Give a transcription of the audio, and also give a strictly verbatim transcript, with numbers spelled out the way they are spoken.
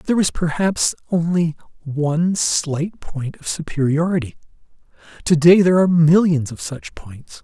there was perhaps only one slight point of superiority. Today there are millions of such points.